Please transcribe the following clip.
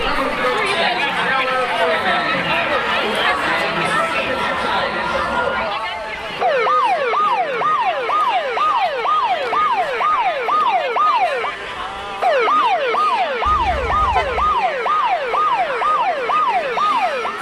(no speech)